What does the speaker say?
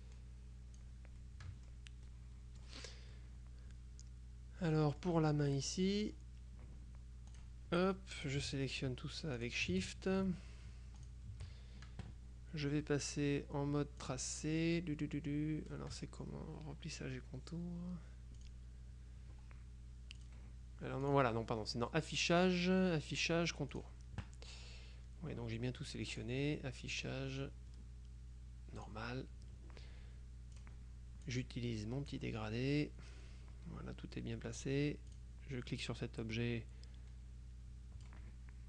Alors pour la main ici, hop, je sélectionne tout ça avec Shift. Je vais passer en mode tracé. Alors c'est comment? Remplissage et contours. Alors non, voilà, non pardon, c'est dans affichage, affichage, contour. Oui, donc j'ai bien tout sélectionné. Affichage, normal. J'utilise mon petit dégradé. Voilà, tout est bien placé. Je clique sur cet objet.